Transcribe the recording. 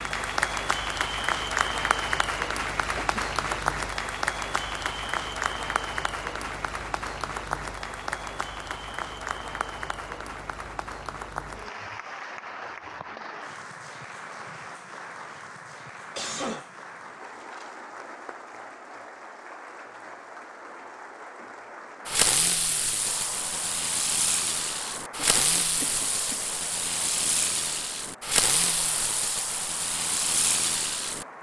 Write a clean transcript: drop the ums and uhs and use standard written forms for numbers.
(no speech)